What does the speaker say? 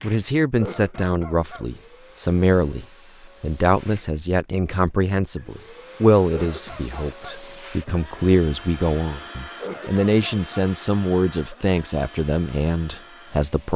What has here been set down roughly, summarily, and doubtless as yet incomprehensibly, will, it is to be hoped, become clear as we go on, and the nation sends some words of thanks after them, and, as the